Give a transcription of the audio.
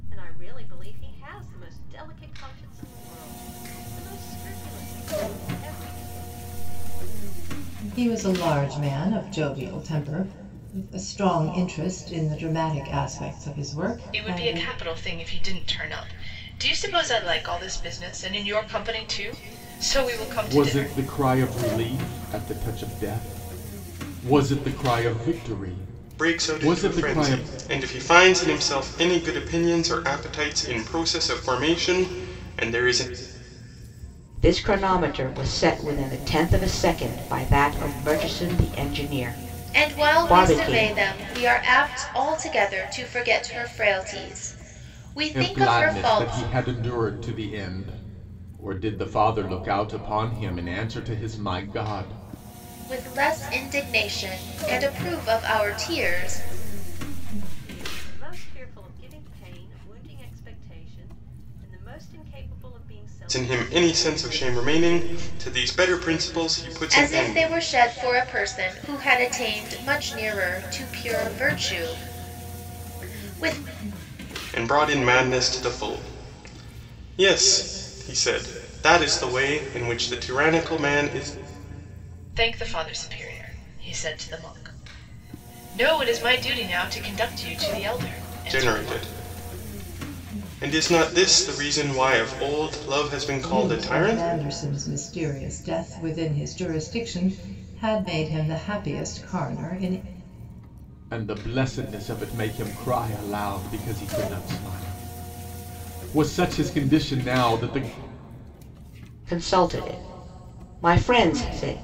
And I really believe he has the most delicate conscience in the world. The most scrupulous of everything. He was a large man of jovial temper, with a strong interest in the dramatic aspects of his work. It would be a capital thing if he didn't turn up. Do you suppose I like all this business, and in your company too? So we will come to dinner. Was it the cry of relief at the touch of death? Was it the cry of victory? Breaks out into a frenzy, and if he finds in himself any good opinions or appetites in process of formation, and there is a... This chronometer was set within 1/10 of a second by that of Murchison the engineer. And while we survey them, we are apt altogether to forget her frailties. We think of her faults that he had endured to the end. Or did the Father look out upon him in answer to his "My God"? With less indignation, and approve of our tears. Most fearful of giving pain, wounding expectation, and the most incapable of being self... in him any sense of shame remaining, to these better principles he puts an end. As if they were shed for a person who had attained much nearer to pure virtue. And brought in madness to the full. Yes, he said, that is the way in which the tyrannical man is... Thank the Father Superior, he said to the monk. No, it is my duty now to conduct you to the elder. Generated. And is not this the reason why of old love has been called a tyrant? Anderson's mysterious death within his jurisdiction had made him the happiest coroner in... And the blessedness of it make him cry aloud because he could not smile. Was such his condition now that the... Consulted it. My friends, said